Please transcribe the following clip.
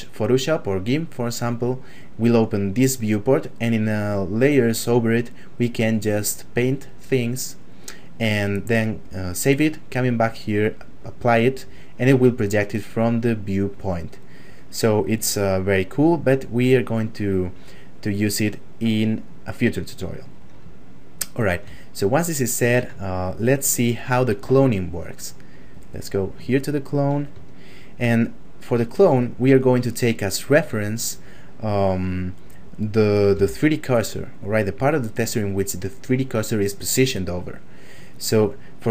Photoshop or GIMP, for example, we'll open this viewport, and in layers over it we can just paint things and then save it, coming back here, apply it, and it will project it from the viewpoint. So it's very cool, but we are going to use it in a future tutorial. Alright, so once this is set, let's see how the cloning works. Let's go here to the clone, and for the clone we are going to take as reference the 3D cursor, right? The part of the texture in which the 3D cursor is positioned over. So for